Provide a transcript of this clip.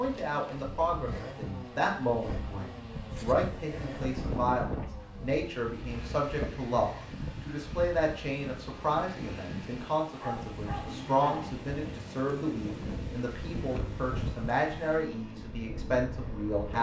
point out in the progress that in that moment when, right taking place of violence, nature became subject to law, to display that chain of surprising events in consequence of which the strong submitted to serve the weak, and the people to purchase imaginary ease at the expense of real